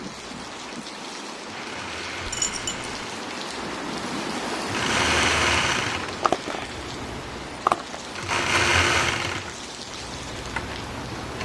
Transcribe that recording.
(no speech)